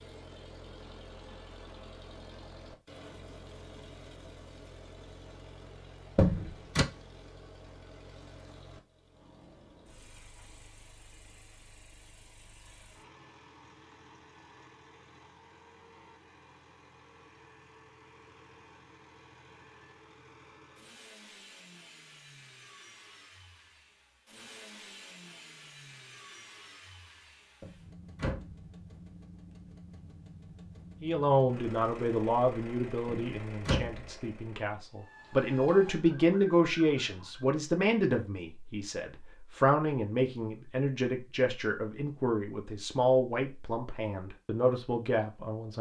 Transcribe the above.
He alone did not obey the law of immutability in the enchanted sleeping castle. "But in order to begin negotiations, what is demanded of me?" he said, frowning and making an energetic gesture of inquiry with his small, white, plump hand. The noticeable gap on one side